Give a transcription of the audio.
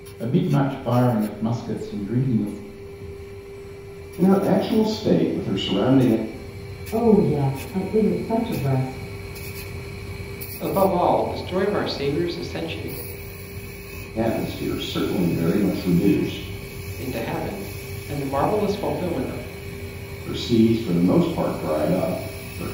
A bit much firing of muskets and drinking of... In her actual state, with her surrounding... Oh yes, it was such a breath. Above all, the story of our Savior's ascension. Atmosphere certainly very much reduced. Into heaven, and the marvelous fulfillment of... Her seas, for the most part, dried up.